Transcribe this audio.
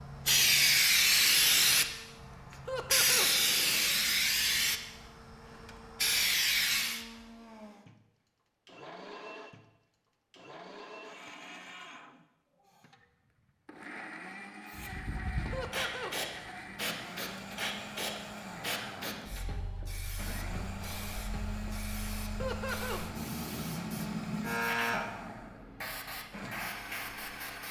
(no speech)